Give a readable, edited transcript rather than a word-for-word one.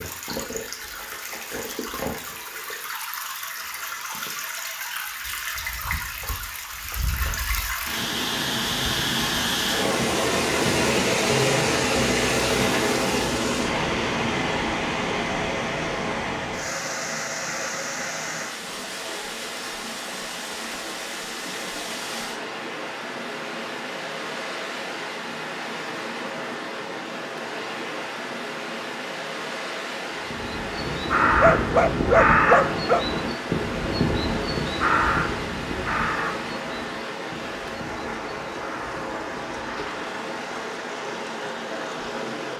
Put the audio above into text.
(no speech)